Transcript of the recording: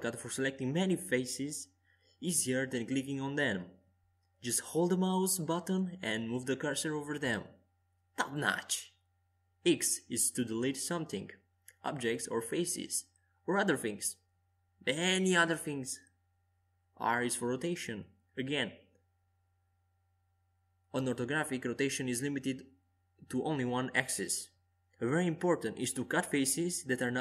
cut for selecting many faces easier than clicking on them. Just hold the mouse button and move the cursor over them. Top notch! X is to delete something, objects or faces, or other things. Any other things. R is for rotation. Again, on orthographic, rotation is limited to only one axis. Very important is to cut faces that are not